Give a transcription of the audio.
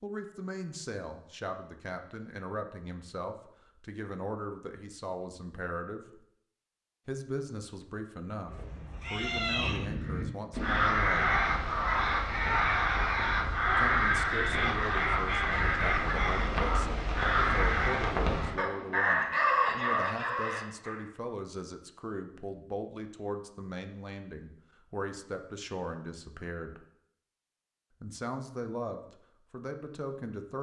"We'll reef the mainsail," shouted the captain, interrupting himself to give an order that he saw was imperative. His business was brief enough, for even now the anchor is once more away. The captain scarcely waited for his hand tackle to hold the vessel before a quarter-board was lowered away, and with a half-dozen sturdy fellows as its crew pulled boldly towards the main landing, where he stepped ashore and disappeared. And sounds they loved, for they betokened a